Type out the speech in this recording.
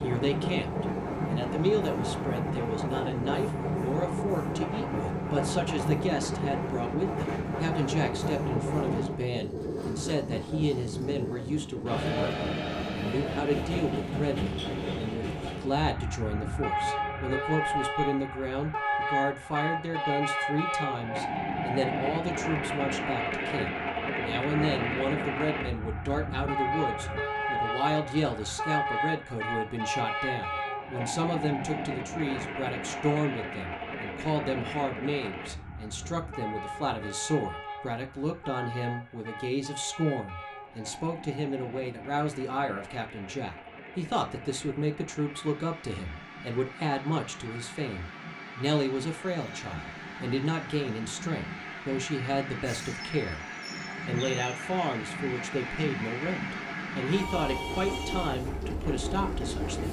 Here they camped, and at the meal that was spread there was not a knife nor a fork to eat with, but such as the guests had brought with them. Captain Jack stepped in front of his band and said that he and his men were used to rough work and knew how to deal with red men, and were glad to join the force. When the corpse was put in the ground, the guard fired their guns 3 times, and then all the troops marched back to camp. Now and then one of the red men would dart out of the woods with a wild yell to scalp a redcoat who had been shot down. When some of them took to the trees, Braddock stormed at them and called them hard names and struck them with the flat of his sword. Braddock looked on him with a gaze of scorn and spoke to him in a way that roused the ire of Captain Jack. He thought that this would make the troops look up to him and would add much to his fame. Nellie was a frail child and did not gain in strength, though she had the best of care, and laid out farms for which they paid no rent, and he thought it quite time to put a stop to such things.